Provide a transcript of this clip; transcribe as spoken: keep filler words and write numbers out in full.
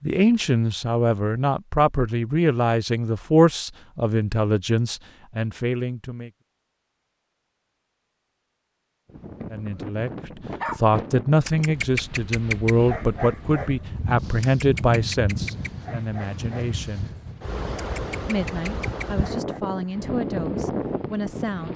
The ancients, however, not properly realizing the force of intelligence and failing to make an intellect, thought that nothing existed in the world but what could be apprehended by sense and imagination. Midnight, I was just falling into a doze when a sound